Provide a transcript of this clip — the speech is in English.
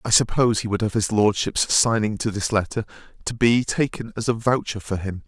I suppose he would have his lordship's signing to this letter to be taken as a voucher for him,